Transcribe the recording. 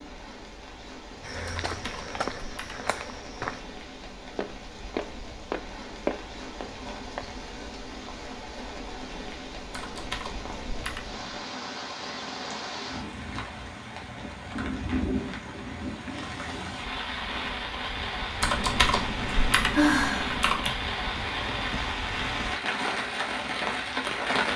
(no speech)